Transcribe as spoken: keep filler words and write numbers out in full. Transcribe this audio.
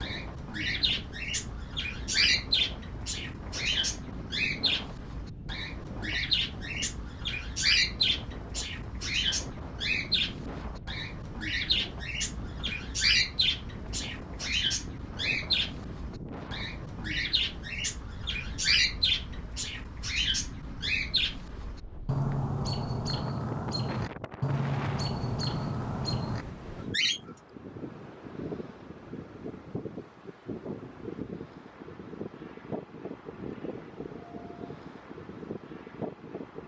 (no speech)